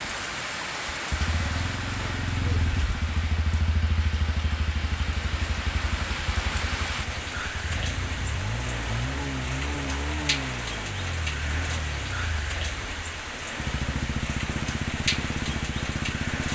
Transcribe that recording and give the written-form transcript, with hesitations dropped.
(no speech)